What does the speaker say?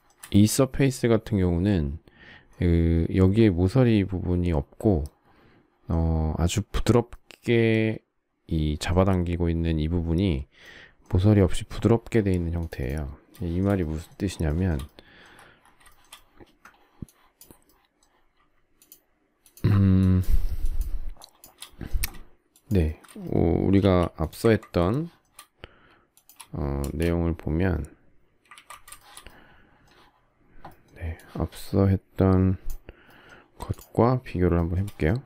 이 서페이스 같은 경우는 여기에 모서리 부분이 없고 아주 부드럽게 이 잡아당기고 있는 이 부분이 모서리 없이 부드럽게 되어 있는 형태예요. 이 말이 무슨 뜻이냐면 네, 우리가 앞서 했던 내용을 보면 네, 앞서 했던 것과 비교를 한번 해볼게요.